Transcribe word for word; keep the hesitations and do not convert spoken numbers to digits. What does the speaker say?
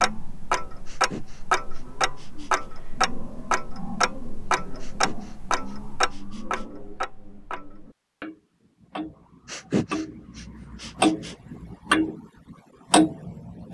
(no speech)